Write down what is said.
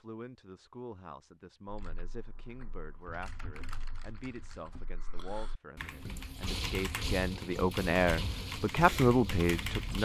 flew into the schoolhouse at this moment as if a kingbird were after it, and beat itself against the walls for a minute, and escaped again to the open air. But Captain Littlepage took